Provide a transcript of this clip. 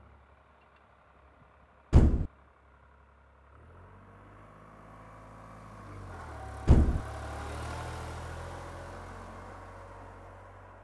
(no speech)